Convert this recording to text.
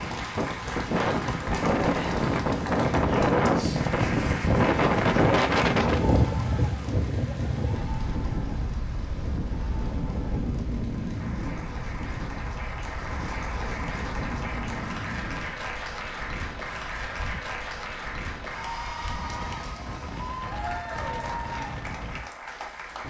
Yes.